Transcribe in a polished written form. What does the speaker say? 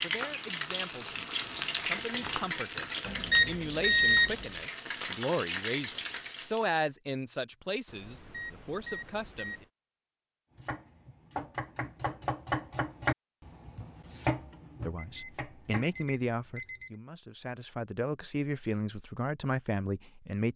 For their example to me, company comforteth, emulation quickeneth, glory raiseth. So as in such places the force of custom otherwise. In making me the offer, you must have satisfied the delicacy of your feelings with regard to my family and made